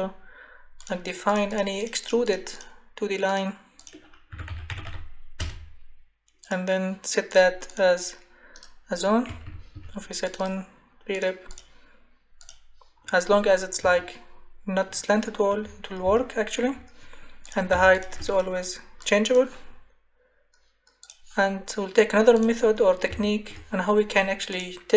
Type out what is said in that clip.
like define any extruded 2D line, and then set that as a zone. If we set 1 pre-rep, as long as it's like not slanted wall, it will work actually, and the height is always changeable. And we'll take another method or technique on how we can actually